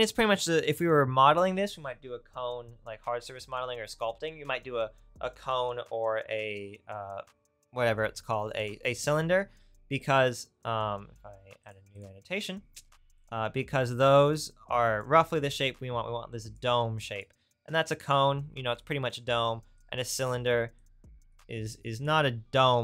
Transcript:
It's pretty much if we were modeling this, we might do a cone, like hard surface modeling or sculpting. You might do a cone or a whatever it's called, a cylinder, because if I add a new annotation, because those are roughly the shape we want. We want this dome shape, and that's a cone. You know, it's pretty much a dome, and a cylinder is not a dome.